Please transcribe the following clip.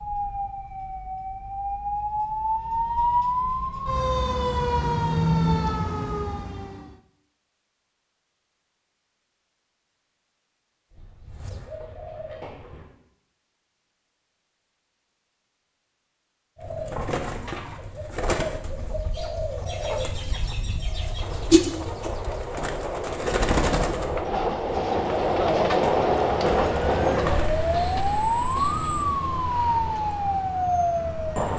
(no speech)